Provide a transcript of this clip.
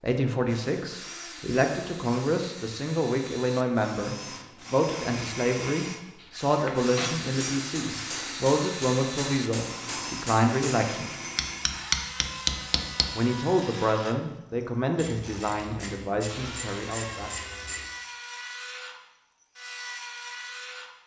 1846, elected to Congress, the single-Whig Illinois member voted anti-slavery, sought abolition in the D.C., voted Rommel Proviso, declined re-election. When he told the brethren, they commended his design and advised him to carry out that.